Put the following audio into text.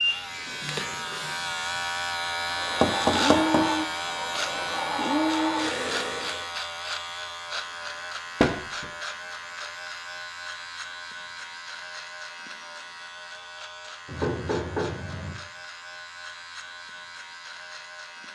(no speech)